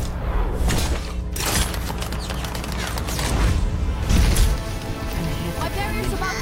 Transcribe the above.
(no speech)